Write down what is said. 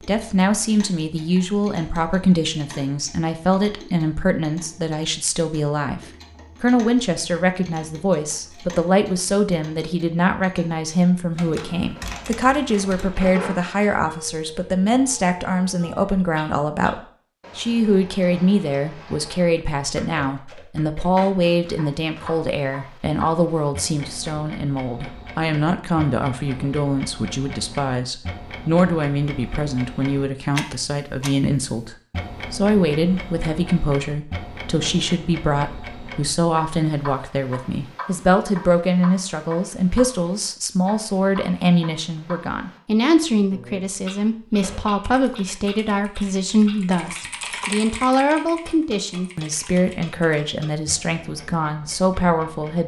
Death now seemed to me the usual and proper condition of things, and I felt it an impertinence that I should still be alive. Colonel Winchester recognized the voice, but the light was so dim that he did not recognize him from who it came. The cottages were prepared for the higher officers, but the men stacked arms in the open ground all about. She who had carried me there was carried past it now, and the pall waved in the damp cold air, and all the world seemed stone and mold. I am not come to offer you condolence which you would despise, nor do I mean to be present when you would account the sight of me an insult. So I waited, with heavy composure, till she should be brought, who so often had walked there with me. His belt had broken in his struggles, and pistols, small sword, and ammunition were gone. In answering the criticism, Miss Paul publicly stated our position thus: the intolerable condition, his spirit and courage, and that his strength was gone, so powerful had